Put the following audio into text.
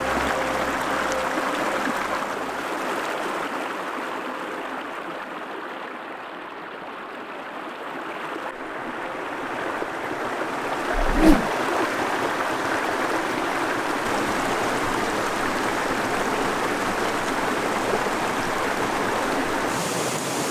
(no speech)